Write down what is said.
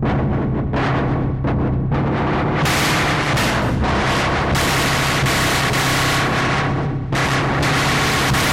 (no speech)